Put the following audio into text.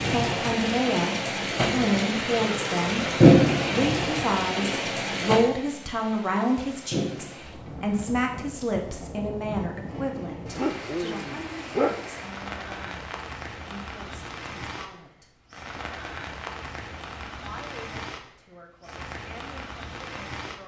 Said Andrea, whom he understood, winked his eyes, rolled his tongue round his cheeks, and smacked his lips in a manner equivalent to 100 words.